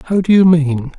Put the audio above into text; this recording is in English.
How do you mean?